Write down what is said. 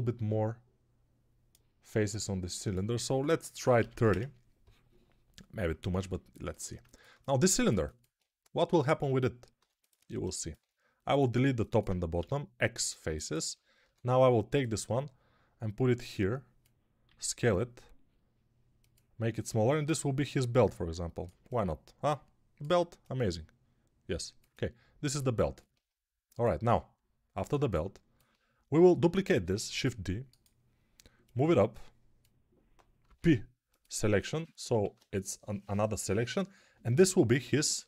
bit more faces on the cylinder, so let's try 30. Maybe too much, but let's see. Now this cylinder, what will happen with it? You will see. I will delete the top and the bottom, X faces. Now I will take this one and put it here, scale it, make it smaller, and this will be his belt, for example. Why not? Huh? Belt? Amazing. Yes. Okay, this is the belt. Alright, now, after the belt, we will duplicate this, Shift D, move it up, P, selection, so it's another selection, and this will be his